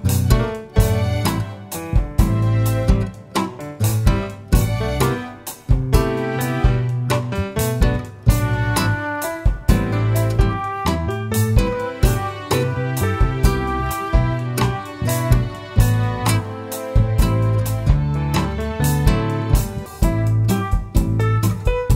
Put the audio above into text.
(no speech)